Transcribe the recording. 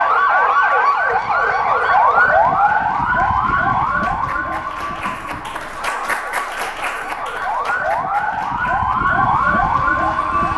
(no speech)